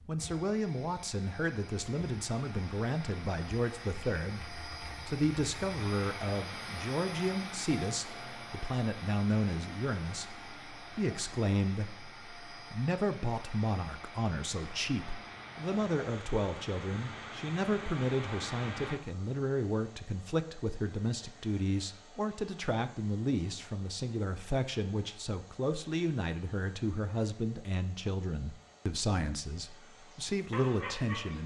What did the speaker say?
When Sir William Watson heard that this limited sum had been granted by George III to the discoverer of Georgium Sidus, the planet now known as Uranus, he exclaimed, "Never bought monarch honor so cheap." The mother of 12 children, she never permitted her scientific and literary work to conflict with her domestic duties or to detract in the least from the singular affection which so closely united her to her husband and children. The sciences received little attention